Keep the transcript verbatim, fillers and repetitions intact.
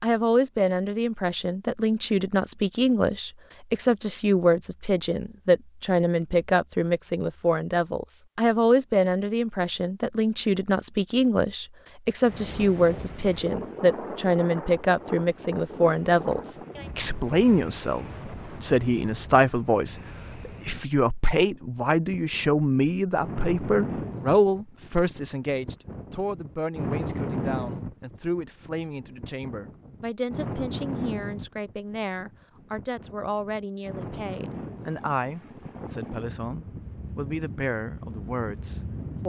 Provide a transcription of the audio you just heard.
I have always been under the impression that Ling Chu did not speak English, except a few words of Pidgin that Chinamen pick up through mixing with foreign devils. I have always been under the impression that Ling Chu did not speak English, except a few words of Pidgin that Chinamen pick up through mixing with foreign devils. Explain yourself, said he in a stifled voice. If you are paid, why do you show me that paper? Raoul first disengaged, tore the burning wainscoting down, and threw it flaming into the chamber. By dint of pinching here and scraping there, our debts were already nearly paid. And I, said Pelisson, will be the bearer of the words.